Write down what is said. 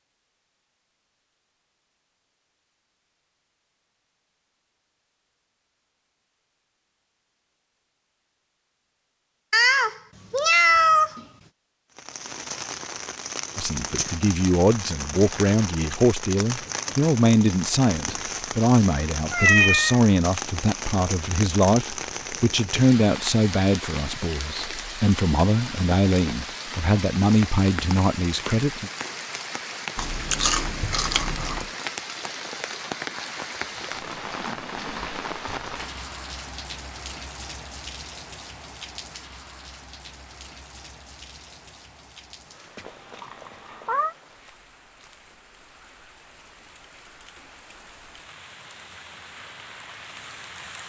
But to give you odds and walk round to your horse dealing. The old man didn't say it, but I made out that he was sorry enough for that part of his life which had turned out so bad for us boys, and for Mother and Aileen. I've had that money paid to Knightley's credit.